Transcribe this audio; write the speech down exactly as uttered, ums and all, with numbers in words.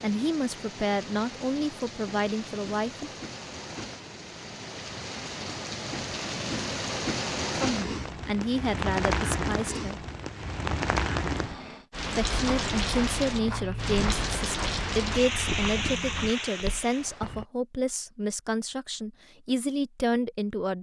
and he must prepare not only for providing for the wife, and he had rather despised her. Affectionate and sincere nature of Jane's sister. It Gates' energetic nature, the sense of a hopeless misconstruction, easily turned into a